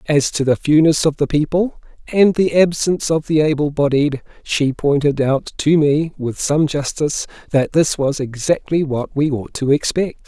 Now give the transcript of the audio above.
As to the fewness of the people, and the absence of the able-bodied, she pointed out to me with some justice that this was exactly what we ought to expect.